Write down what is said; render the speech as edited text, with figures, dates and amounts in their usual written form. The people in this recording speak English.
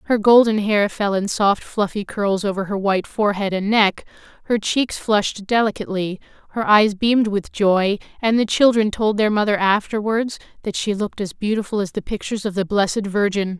Her golden hair fell in soft, fluffy curls over her white forehead and neck. Her cheeks flushed delicately. Her eyes beamed with joy, and the children told their mother afterwards that she looked as beautiful as the pictures of the Blessed Virgin.